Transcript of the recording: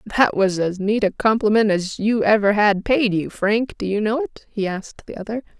"That was as neat a compliment as you ever had paid you, Frank. Do you know it?" he asked the other.